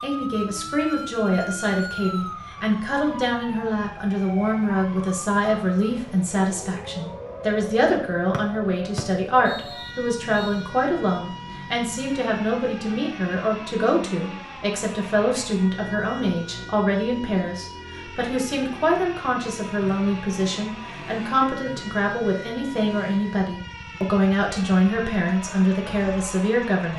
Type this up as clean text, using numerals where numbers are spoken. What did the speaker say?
Amy gave a scream of joy at the sight of Katie and cuddled down in her lap under the warm rug with a sigh of relief and satisfaction. There was the other girl on her way to study art, who was traveling quite alone and seemed to have nobody to meet her or to go to, except a fellow student of her own age, already in Paris, but who seemed quite unconscious of her lonely position and competent to grapple with anything or anybody, while going out to join her parents under the care of a severe governess.